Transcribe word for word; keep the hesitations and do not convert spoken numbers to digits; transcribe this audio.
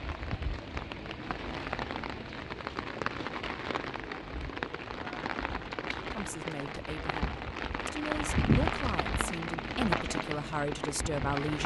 Promises made to Abraham. Do you notice your client seemed in any particular hurry to disturb our leisure?